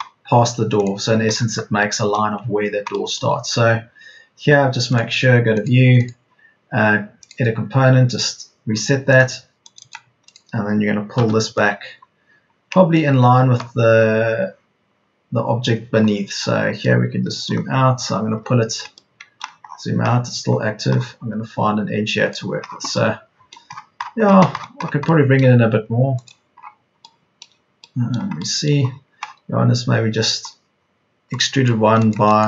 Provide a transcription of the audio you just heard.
past the door. So in essence, it makes a line of where that door starts. So here, just make sure, go to View, edit component, just reset that, and then you're going to pull this back, probably in line with the object beneath. So here we can just zoom out. So I'm going to pull it, zoom out, it's still active. I'm going to find an edge here to work with. So yeah, I could probably bring it in a bit more. Let me see. Yeah, and this maybe just extruded one by